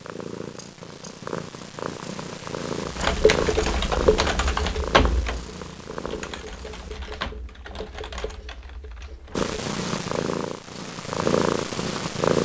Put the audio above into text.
(no speech)